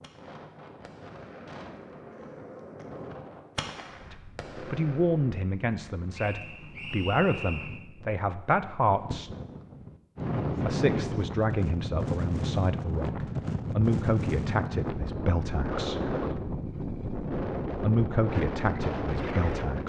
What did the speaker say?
But he warned him against them and said, "Beware of them, they have bad hearts." A sixth was dragging himself around the side of the rock, and Mukoki attacked it with his belt axe.